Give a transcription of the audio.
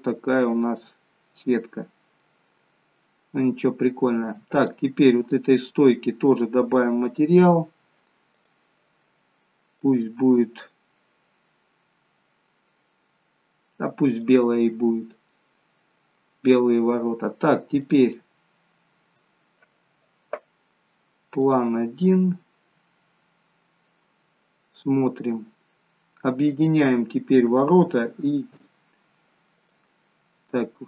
такая у нас сетка. Ну ничего, прикольно. Так, теперь вот этой стойке тоже добавим материал. Пусть будет... А пусть белая и будет. Белые ворота. Так, теперь план 1. Смотрим. Объединяем теперь ворота и... Так,